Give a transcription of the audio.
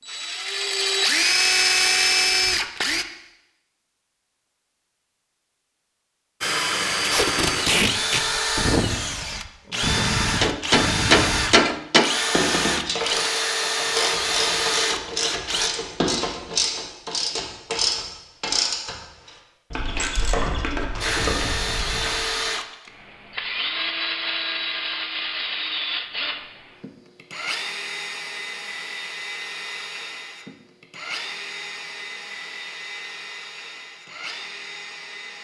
(no speech)